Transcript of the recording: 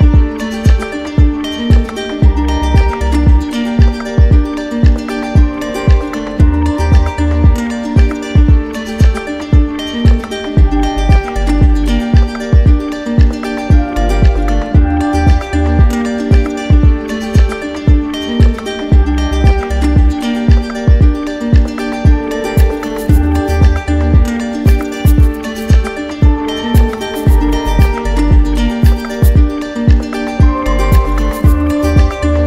(no speech)